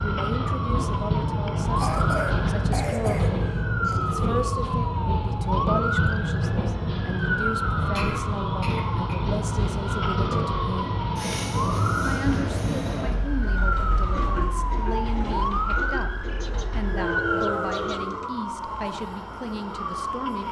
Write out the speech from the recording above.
we may introduce a volatile substance such as chloroform. Its first effect will be to abolish consciousness and induce profound slumber and a blessed insensibility to pain. I understood that my only hope of deliverance lay in being picked up, and that, though by heading east I should be clinging to the stormy